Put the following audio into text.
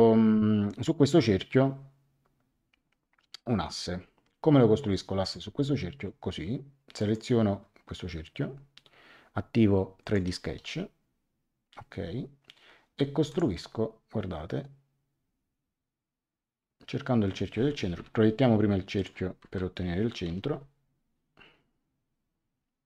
cerchio un asse. Come lo costruisco l'asse su questo cerchio? Così, seleziono questo cerchio, attivo 3D Sketch, ok, e costruisco, guardate, cercando il cerchio del centro, proiettiamo prima il cerchio per ottenere il centro,